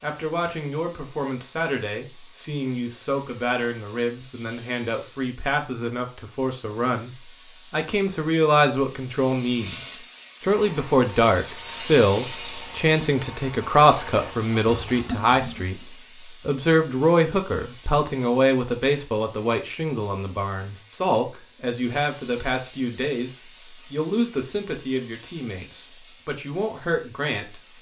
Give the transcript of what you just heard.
After watching your performance Saturday, seeing you soak a batter in the ribs and then hand out free passes enough to force a run, I came to realize what control means. Shortly before dark, Phil, chancing to take a cross-cut from Middle Street to High Street, observed Roy Hooker pelting away with a baseball at the white shingle on the barn. Sulk, as you have for the past few days, you'll lose the sympathy of your teammates, but you won't hurt Grant,